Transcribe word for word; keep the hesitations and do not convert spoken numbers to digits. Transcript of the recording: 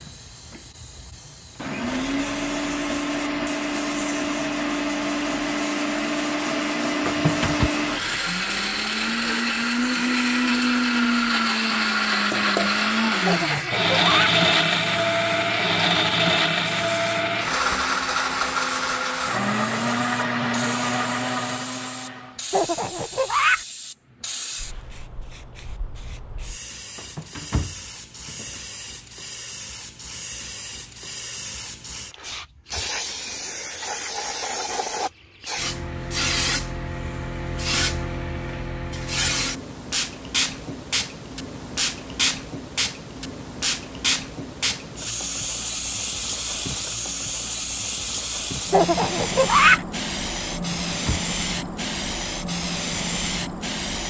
(no speech)